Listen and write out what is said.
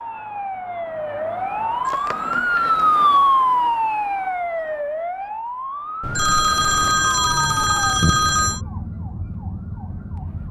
(no speech)